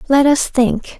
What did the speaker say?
Let us think.